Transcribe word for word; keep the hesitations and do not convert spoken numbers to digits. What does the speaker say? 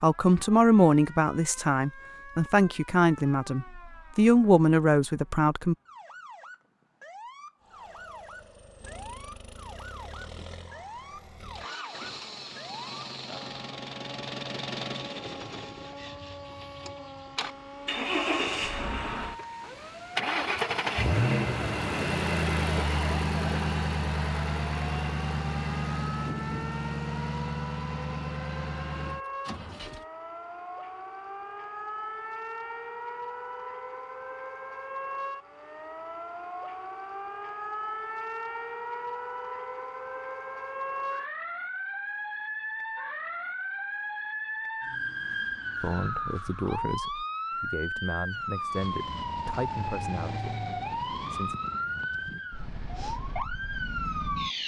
I'll come tomorrow morning about this time, and thank you kindly, madam." The young woman arose with a proud comp- Bond of the Daughters, who gave to man an extended type and personality, since